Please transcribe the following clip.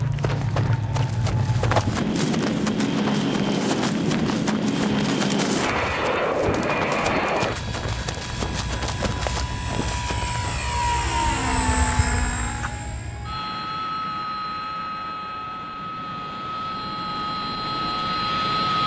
(no speech)